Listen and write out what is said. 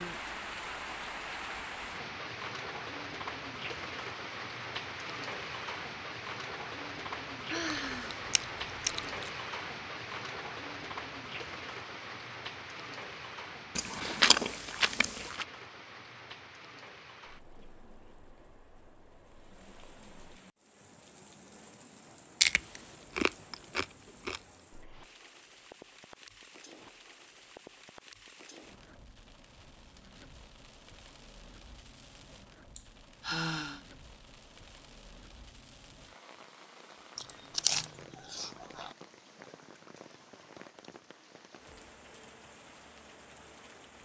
(no speech)